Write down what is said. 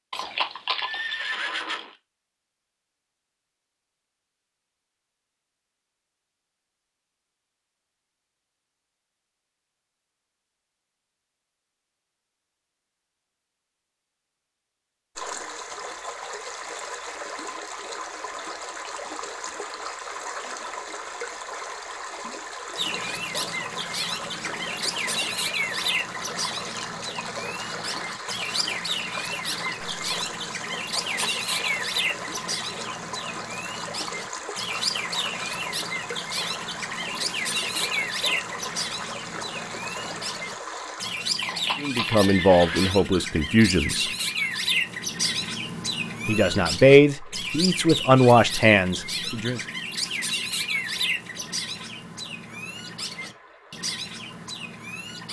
Become involved in hopeless confusions. He does not bathe. He eats with unwashed hands. He drinks.